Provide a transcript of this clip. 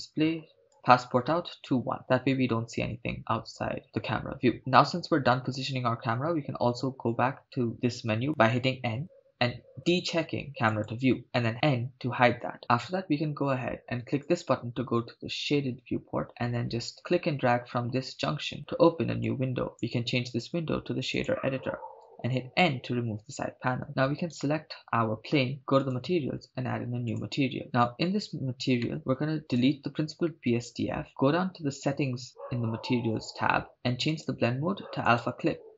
display passport out to 1. That way we don't see anything outside the camera view. Now since we're done positioning our camera, we can also go back to this menu by hitting N and de-checking camera to view, and then N to hide that. After that, we can go ahead and click this button to go to the shaded viewport, and then just click and drag from this junction to open a new window. We can change this window to the shader editor and hit N to remove the side panel. Now we can select our plane, go to the materials, and add in a new material. Now in this material, we're going to delete the principled BSDF, go down to the settings in the materials tab, and change the blend mode to alpha clip.